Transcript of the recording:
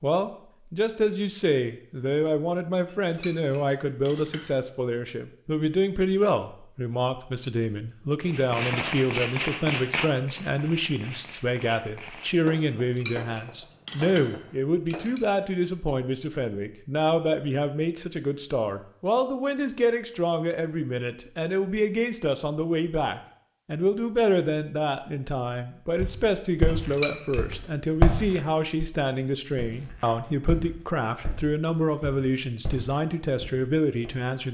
Well, just as you say, though I wanted my friend to know I could build a successful airship. We'll be doing pretty well, remarked Mr. Damon, looking down on the field where Mr. Fenwick's friends and the machinists were gathered, cheering and waving their hands. "No, it would be too bad to disappoint Mr. Fenwick, now that we have made such a good start. Well, the wind is getting stronger every minute, and it will be against us on the way back. And we'll do better than that in time, but it's best to go slow at first, until we see how she's standing the strain." He put the craft through a number of evolutions designed to test her ability to answer